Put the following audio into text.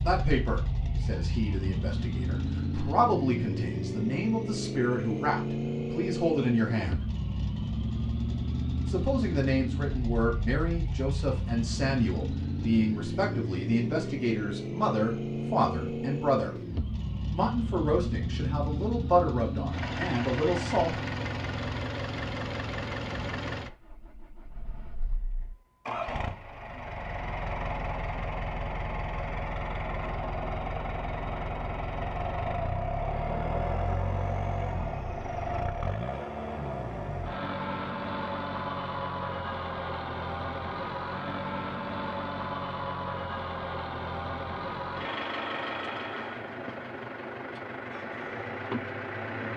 That paper, says he to the investigator, probably contains the name of the spirit who rapped. Please hold it in your hand. Supposing the names written were Mary, Joseph, and Samuel, being respectively the investigator's mother, father, and brother. Mutton for roasting should have a little butter rubbed on it and a little salt.